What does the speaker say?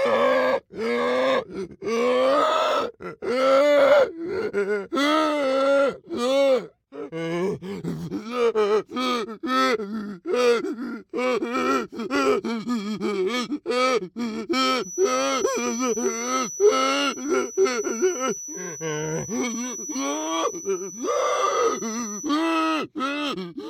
(no speech)